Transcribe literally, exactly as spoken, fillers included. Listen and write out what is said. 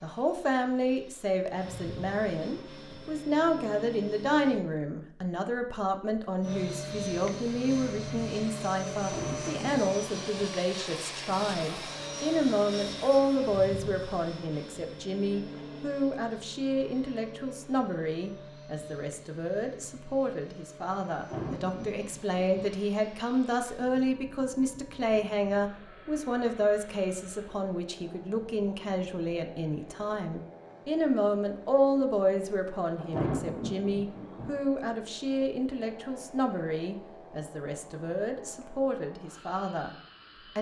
The whole family, save absent Marion, was now gathered in the dining room, another apartment on whose physiognomy were written in cipher the annals of the vivacious tribe. In a moment, all the boys were upon him except Jimmy, who, out of sheer intellectual snobbery, as the rest averred, supported his father. The doctor explained that he had come thus early because Mister Clayhanger was one of those cases upon which he could look in casually at any time. In a moment, all the boys were upon him except Jimmy, who, out of sheer intellectual snobbery, as the rest averred, supported his father.